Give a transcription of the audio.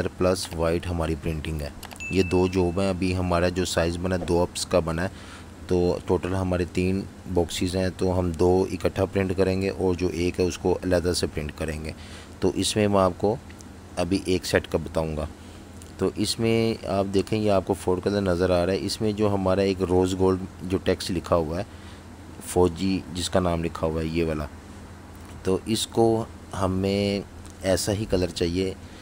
Plus white हमारी printing है। ये 2 जॉब हैं। अभी हमारा जो साइज़ बना है 2 अप्स का बना है, तो टोटल हमारे 3 बॉक्सेस हैं, तो हम 2 इकट्ठा प्रिंट करेंगे और जो एक है उसको अलग से प्रिंट करेंगे। तो इसमें मैं आपको अभी एक सेट का बताऊंगा। तो इसमें आप देखें, ये आपको फोल्ड करके नज़र आ रहा है। इसमें जो हमारा एक रोज़ गोल्ड जो टेक्स्ट लिखा हुआ है, फौजी जिसका नाम लिखा हुआ है ये वाला, तो इसको हमें ऐसा ही कलर चाहिए